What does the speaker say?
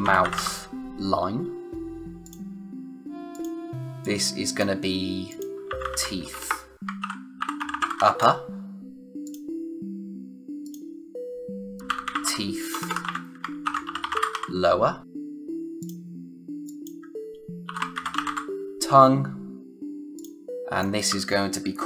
mouth line. This is going to be teeth. Upper. Teeth. Lower. Tongue. And this is going to be